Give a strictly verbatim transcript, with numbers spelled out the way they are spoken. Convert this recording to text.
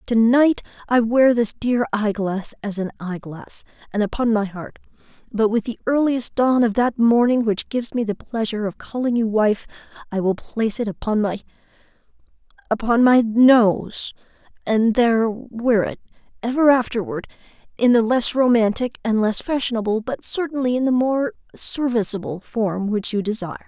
Tonight I wear this dear eyeglass as an eyeglass, and upon my heart. But with the earliest dawn of that morning which gives me the pleasure of calling you wife, I will place it upon my... upon my nose, and there wear it, ever afterward, in the less romantic and less fashionable, but certainly in the more serviceable form which you desire.